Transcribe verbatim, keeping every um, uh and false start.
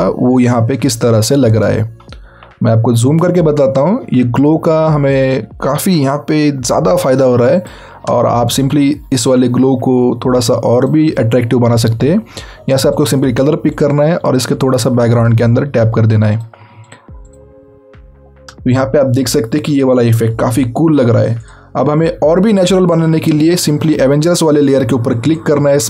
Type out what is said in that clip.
वो यहाँ पे किस तरह से लग रहा है। मैं आपको जूम करके बताता हूँ। ये ग्लो का हमें काफ़ी यहाँ पे ज़्यादा फ़ायदा हो रहा है और आप सिंपली इस वाले ग्लो को थोड़ा सा और भी अट्रैक्टिव बना सकते हैं। यहाँ से आपको सिंपली कलर पिक करना है और इसके थोड़ा सा बैकग्राउंड के अंदर टैप कर देना है। तो यहाँ पे आप देख सकते हैं कि ये वाला इफेक्ट काफ़ी कूल लग रहा है। अब हमें और भी नेचुरल बनाने के लिए सिंपली एवेंजर्स वाले लेयर के ऊपर क्लिक करना है,